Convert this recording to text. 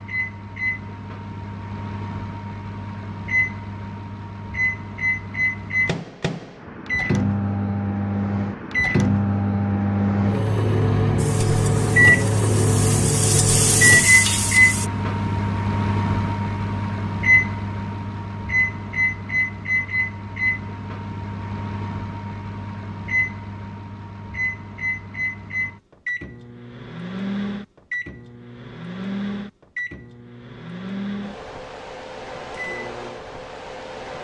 (no speech)